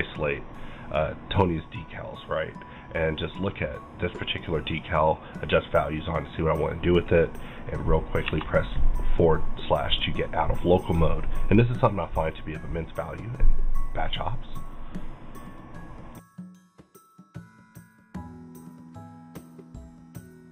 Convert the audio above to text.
isolate Tony's decals, right? And just look at this particular decal, adjust values on to see what I want to do with it, and real quickly press / to get out of local mode. And this is something I find to be of immense value in batch ops.